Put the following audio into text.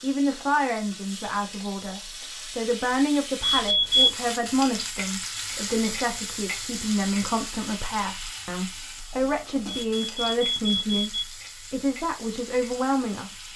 Even the fire engines were out of order, though the burning of the palace ought to have admonished them of the necessity of keeping them in constant repair. O wretched beings who are listening to me, it is that which is overwhelming us.